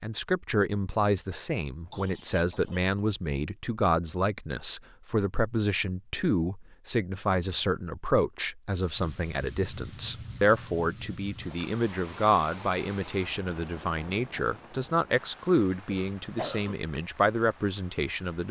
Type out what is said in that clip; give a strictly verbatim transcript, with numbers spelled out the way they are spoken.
And Scripture implies the same when it says that man was made to God's likeness, for the preposition to signifies a certain approach, as of something at a distance. Therefore, to be to the image of God by imitation of the divine nature does not exclude being to the same image by the representation of the